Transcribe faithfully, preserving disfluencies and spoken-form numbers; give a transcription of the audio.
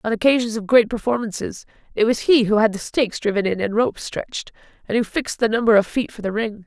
On occasions of great performances, it was he who had the stakes driven in and ropes stretched, and who fixed the number of feet for the ring.